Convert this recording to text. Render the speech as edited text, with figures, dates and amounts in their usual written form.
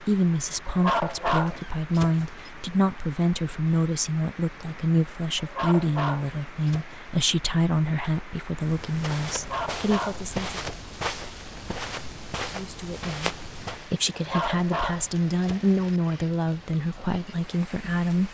Even Mrs. Pomfret's preoccupied mind did not prevent her from noticing what looked like a new flush of beauty in the little thing as she tied on her hat before the looking-glass. Kitty felt a sense of used to it now. If she could have had the past undone, and know no other love than her quiet liking for Adam,